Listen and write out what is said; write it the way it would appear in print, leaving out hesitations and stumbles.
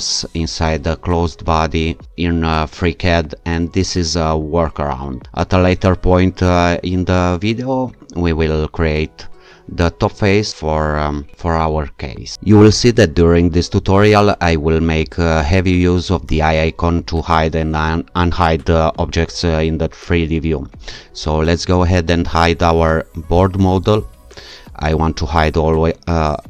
gaps inside the closed body in FreeCAD, and this is a workaround. At a later point in the video we will create the top face for our case. You will see that during this tutorial I will make heavy use of the eye icon to hide and unhide objects in the 3D view. So let's go ahead and hide our board model. I want to hide